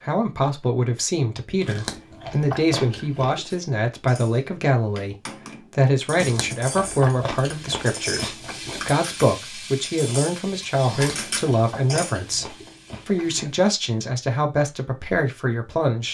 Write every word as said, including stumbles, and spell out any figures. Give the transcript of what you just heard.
How impossible it would have seemed to Peter, in the days when he washed his nets by the Lake of Galilee, that his writings should ever form a part of the Scriptures, God's book, which he had learned from his childhood to love and reverence. For your suggestions as to how best to prepare for your plunge